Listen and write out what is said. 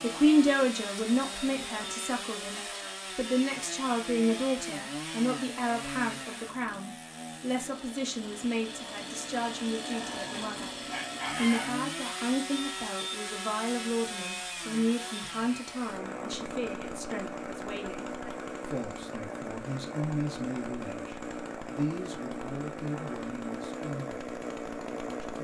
The Queen Dowager would not permit her to suckle him, but the next child being a daughter, and not the heir apparent of the crown, less opposition was made to her discharging the duty of a mother. And the bag that hung from her belt was a vial of laudanum, renewed from time to time, as she feared its strength was waning. False, therefore, his enemies may allege. These were all good women's